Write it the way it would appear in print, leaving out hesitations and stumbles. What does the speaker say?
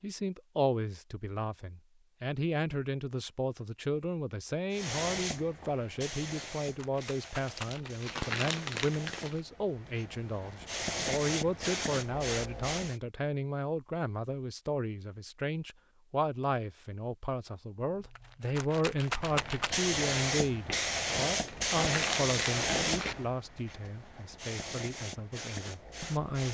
He seemed always to be laughing, and he entered into the sports of the children with the same hearty good fellowship he displayed toward those pastimes in which the men and women of his own age indulged; for he would sit for an hour at a time entertaining my old grandmother with stories of his strange, wild life in all parts of the world. They were in part peculiar indeed, but I have followed them to each last detail as faithfully as I was able. My